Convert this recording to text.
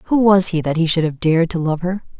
Who was he that he should have dared to love her?